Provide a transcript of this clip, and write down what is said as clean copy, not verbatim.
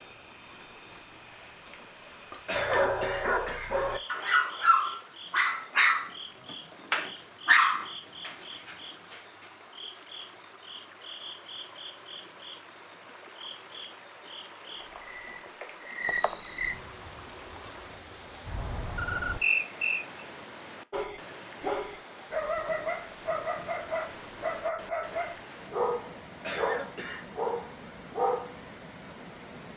(no speech)